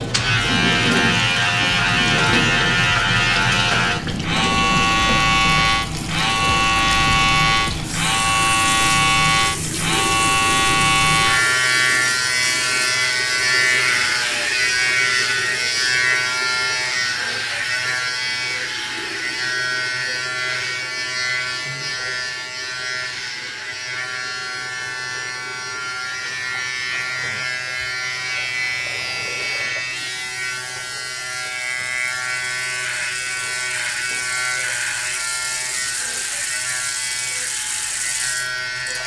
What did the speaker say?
(no speech)